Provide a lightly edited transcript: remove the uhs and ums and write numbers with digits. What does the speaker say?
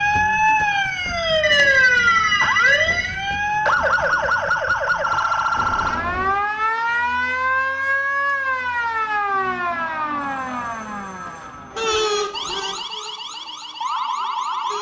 (no speech)